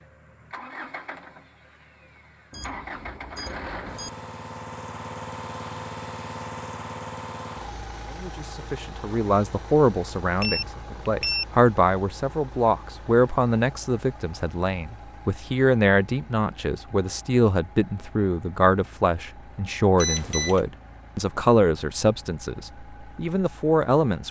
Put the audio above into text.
Language is sufficient to realize the horrible surroundings of the place. Hard by were several blocks, whereupon the necks of the victims had lain, with here and there deep notches where the steel had bitten through the guard of flesh and shored into the wood. Of colors or substances, even the 4 elements